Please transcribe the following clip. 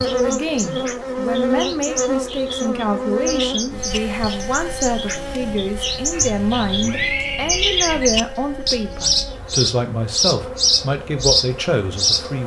Again, when men make mistakes in calculation, they have one set of figures in their mind and another on the paper. Just like myself, might give what they chose as a free